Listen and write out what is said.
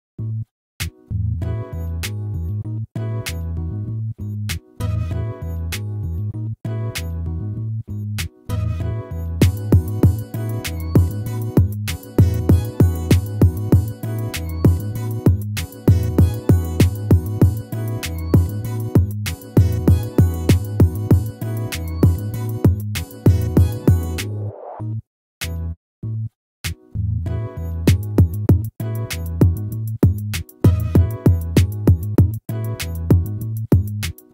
(no speech)